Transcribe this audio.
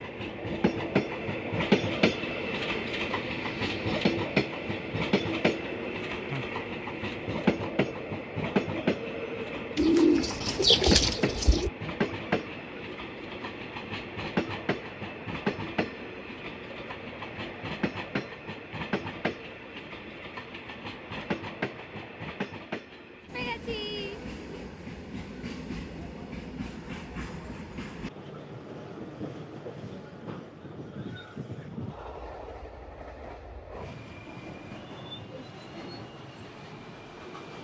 (no speech)